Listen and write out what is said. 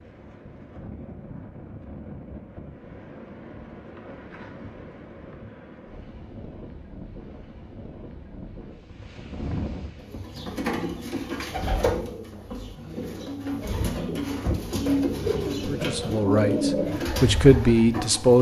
Purchasable rights, which could be disposed